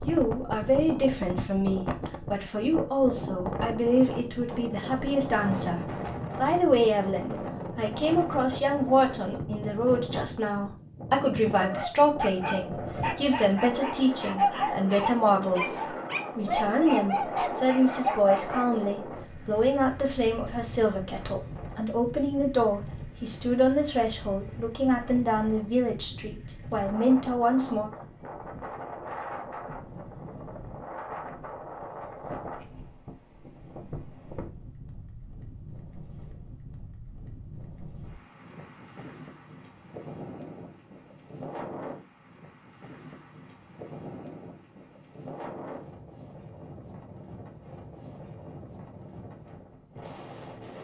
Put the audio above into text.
You are very different from me, but for you also, I believe it would be the happiest answer. By the way, Evelyn, I came across young Wharton in the road just now. I could revive the straw plaiting, give them better teaching and better models. Return them, said Mrs. Boyce calmly, blowing out the flame of her silver kettle. And opening the door, he stood on the threshold, looking up and down the village street, while Minta once more